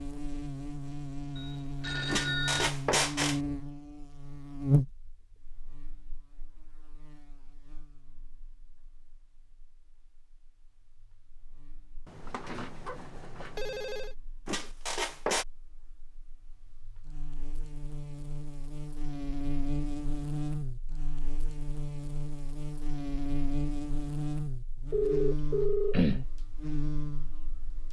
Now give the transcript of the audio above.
(no speech)